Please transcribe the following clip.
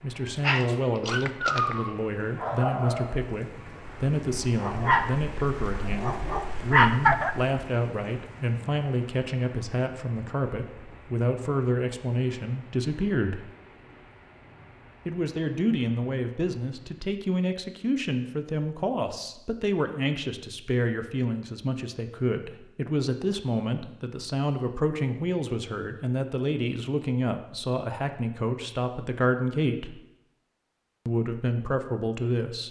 Mr. Samuel Weller looked at the little lawyer, then at Mr. Pickwick, then at the ceiling, then at Perker again, grinned, laughed outright, and finally, catching up his hat from the carpet, without further explanation, disappeared. It was their duty in the way of business to take you in execution for them costs, but they were anxious to spare your feelings as much as they could. It was at this moment that the sound of approaching wheels was heard, and that the ladies, looking up, saw a hackney coach stop at the garden gate. It would have been preferable to this.